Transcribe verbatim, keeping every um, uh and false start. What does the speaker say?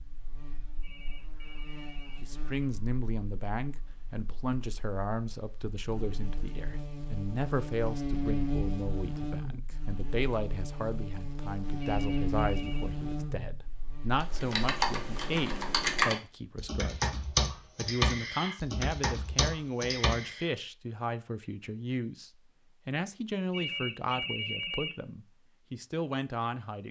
She springs nimbly on the bank and plunges her arms up to the shoulders into the air, and never fails to bring poor Mowgli to bank, and the daylight has hardly had time to dazzle his eyes before he is dead. Not so much what he ate, thought the keeper's grudge, but he was in the constant habit of carrying away large fish to hide for future use, and as he generally forgot where he had put them, he still went on hiding